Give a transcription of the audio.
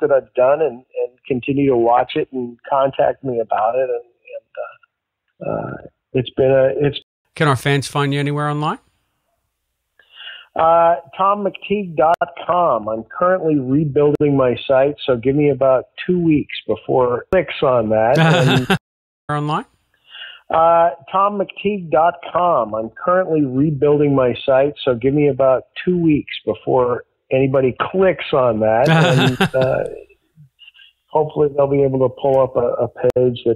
that I've done and continue to watch it and contact me about it. And Can our fans find you anywhere online? TomMcTeague.com. I'm currently rebuilding my site, so give me about 2 weeks before clicks on that. And online? TomMcTeague.com. I'm currently rebuilding my site, so give me about 2 weeks before anybody clicks on that. And hopefully they'll be able to pull up a page that